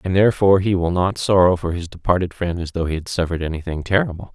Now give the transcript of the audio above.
and therefore he will not sorrow for his departed friend as though he had suffered anything terrible.